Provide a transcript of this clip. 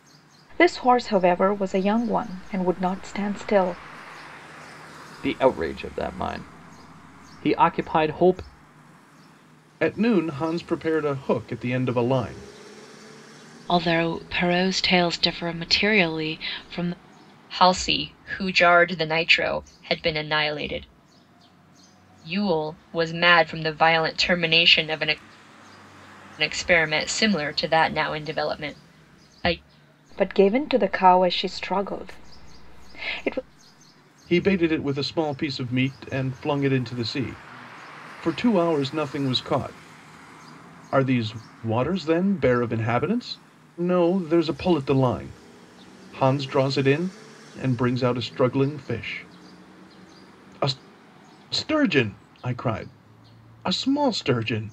This horse, however, was a young one, and would not stand still. The outrage of that mind. He occupied Hope. At noon, Hans prepared a hook at the end of a line. Although Perrault's tales differ materially from Halsey, who jarred the nitro, had been annihilated. Yule was mad from the violent termination of an experiment similar to that now in development. But gave in to the cow as she struggled. He baited it with a small piece of meat and flung it into the sea. For 2 hours nothing was caught. Are these waters, then, bare of inhabitants? No, there's a pull at the line. Hans draws it in and brings out a struggling fish. A sturgeon, I cried. A small sturgeon.